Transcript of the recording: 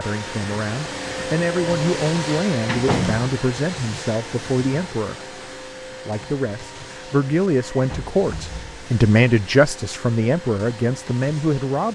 came around, and everyone who owned land was bound to present himself before the emperor. Like the rest, Virgilius went to court and demanded justice from the emperor against the men who had robbed